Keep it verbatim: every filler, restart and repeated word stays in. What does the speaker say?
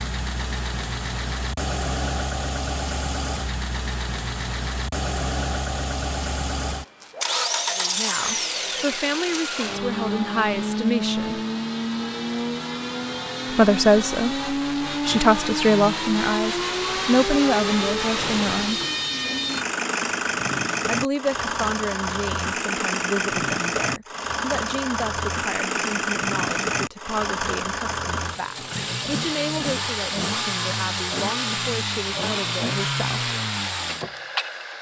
Now, her family receipts were held in high estimation. Mother says so. She tossed a stray lock from her eyes, and opening the oven door, thrusting her arm. I believe that Cassandra and Jane sometimes visited them there, and that Jane thus acquired the intimate knowledge of the topography and customs of Bath, which enabled her to write to Chamber Abbey long before she was out of there herself.